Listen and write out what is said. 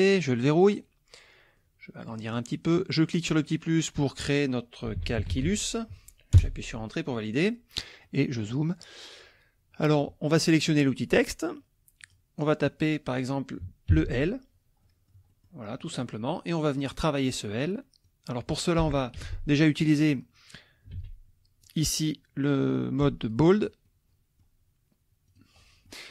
Je le verrouille. Je vais agrandir un petit peu. Je clique sur le petit plus pour créer notre Calquilus. J'appuie sur Entrée pour valider. Et je zoome. Alors, on va sélectionner l'outil texte. On va taper, par exemple, le L. Voilà, tout simplement. Et on va venir travailler ce L. Alors, pour cela, on va déjà utiliser ici le mode bold.